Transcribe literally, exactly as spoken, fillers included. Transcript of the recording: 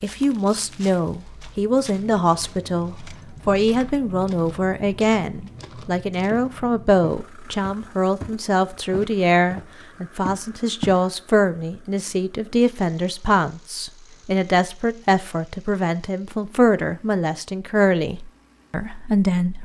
If you must know, he was in the hospital, for he had been run over again. Like an arrow from a bow, Cham hurled himself through the air and fastened his jaws firmly in the seat of the offender's pants, in a desperate effort to prevent him from further molesting Curly. And then